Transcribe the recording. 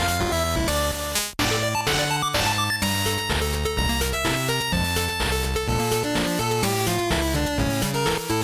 (no speech)